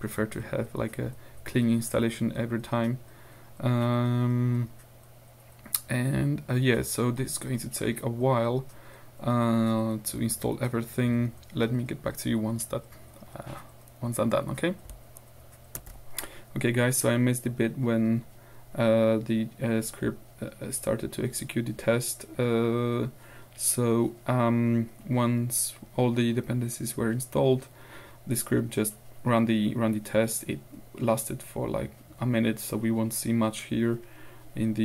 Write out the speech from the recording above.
prefer to have like a clean installation every time. Yeah, so this is going to take a while to install everything. Let me get back to you once I'm done. Okay guys, so I missed the bit when the script started to execute the test. So once all the dependencies were installed, the script just ran the test. It lasted for like a minute, so we won't see much here in the